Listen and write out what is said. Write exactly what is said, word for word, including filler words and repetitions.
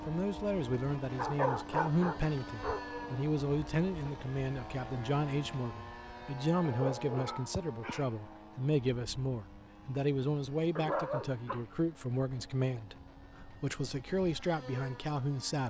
From those letters we learned that his name was Calhoun Pennington, and he was a lieutenant in the command of Captain John H. Morgan, a gentleman who has given us considerable trouble and may give us more, and that he was on his way back to Kentucky to recruit for Morgan's command, which was securely strapped behind Calhoun's saddle.